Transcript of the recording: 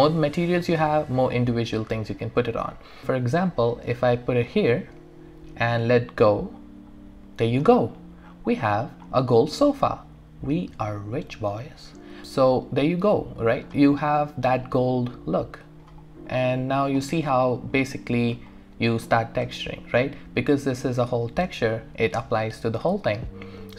more materials you have, more individual things you can put it on. For example, if I put it here and let go, there you go. We have a gold sofa. We are rich, boys. So there you go, right? You have that gold look. And now you see how basically you start texturing, right? Because this is a whole texture, it applies to the whole thing.